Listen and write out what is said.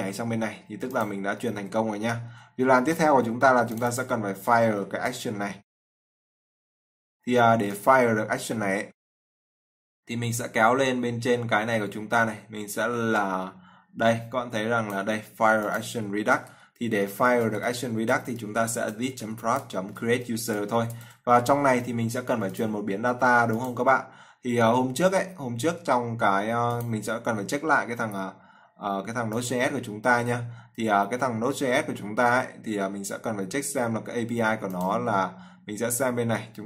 nhảy sang bên này thì tức là mình đã truyền thành công rồi nhá. Việc làm tiếp theo của chúng ta là chúng ta sẽ cần phải fire cái action này. Thì để fire được action này ấy, thì mình sẽ kéo lên bên trên cái này của chúng ta này, mình sẽ là đây, các bạn thấy rằng là đây fire action redact. Thì để fire được action redact thì chúng ta sẽ this.prod.create user thôi. Và trong này thì mình sẽ cần phải truyền một biến data, đúng không các bạn? Thì hôm trước trong cái mình sẽ cần phải check lại cái thằng Node.js của chúng ta nha. Thì cái thằng Node.js của chúng ta ấy, thì mình sẽ cần phải check xem là cái API của nó là mình sẽ xem bên này.